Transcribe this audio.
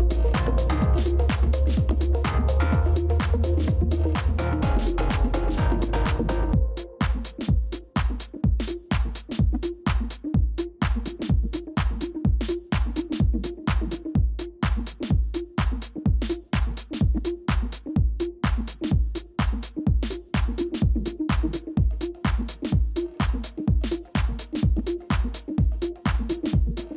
(no speech)